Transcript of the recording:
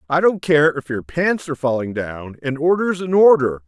I don't care if your pants are falling down, an order's an order.